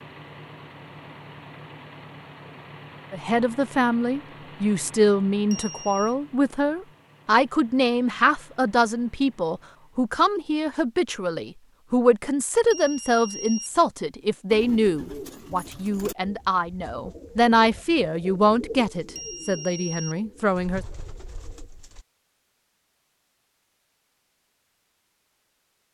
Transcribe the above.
The head of the family? You still mean to quarrel with her? I could name 6 people who come here habitually, who would consider themselves insulted if they knew what you and I know. Then I fear you won't get it, said Lady Henry, throwing her...